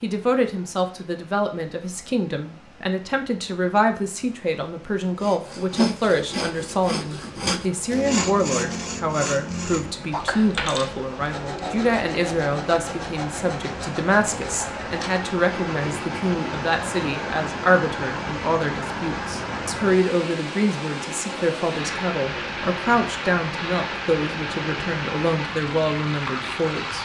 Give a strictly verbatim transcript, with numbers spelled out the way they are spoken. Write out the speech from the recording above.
He devoted himself to the development of his kingdom and attempted to revive the sea trade on the Persian Gulf, which had flourished under Solomon. The Assyrian warlord, however, proved to be too powerful a rival. Judah and Israel thus became subject to Damascus and had to recognize the king of that city as arbiter in all their disputes. Hurried over the greensward to seek their father's cattle, or crouched down to milk those which had returned alone to their well-remembered folds.